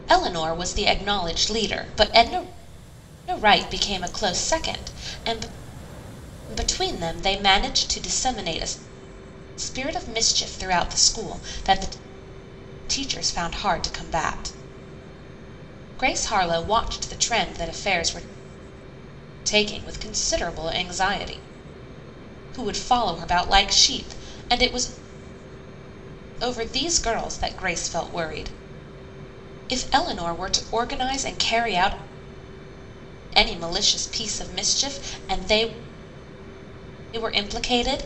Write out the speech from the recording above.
Eleanor was the acknowledged leader, but Edna Wright became a close second, and between them they managed to disseminate a spirit of mischief throughout the school that the teachers found hard to combat. Grace Harlowe watched the trend that affairs were taking with considerable anxiety. Who would follow her about like sheep? And it was over these girls that Grace felt worried. If Eleanor were to organize and carry out any malicious piece of mischief, and they were implicated,